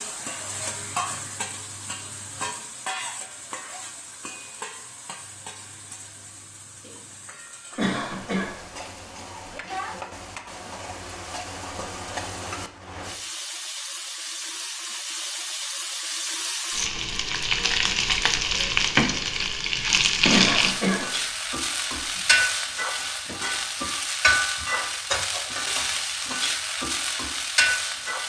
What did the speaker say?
(no speech)